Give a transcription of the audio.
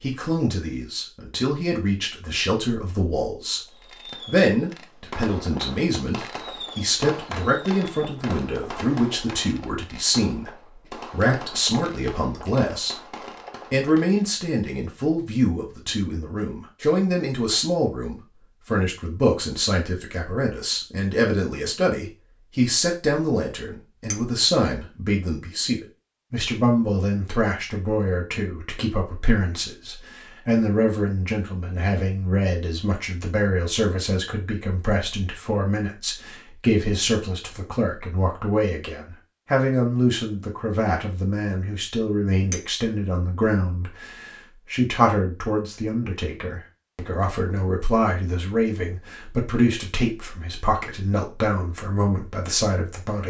He clung to these until he had reached the shelter of the walls. Then, to Pendleton's amazement, he stepped directly in front of the window through which the two were to be seen, rapped smartly upon the glass, and remained standing in full view of the two in the room, showing them into a small room, furnished with books and scientific apparatus, and evidently a study. He set down the lantern, and with a sign bade them be seated. Mr. Bumble then thrashed a boy or two to keep up appearances, and the reverend gentleman, having read as much of the burial service as could be compressed into 4 minutes, gave his surplice to the clerk and walked away again. Having unloosened the cravat of the man who still remained extended on the ground, she tottered towards the undertaker. The undertaker offered no reply to this raving, but produced a tape from his pocket and knelt down for a moment by the side of the body.